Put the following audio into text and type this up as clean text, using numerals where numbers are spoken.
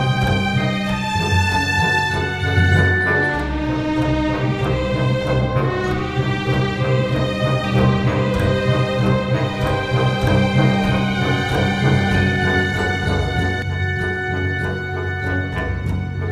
(no speech)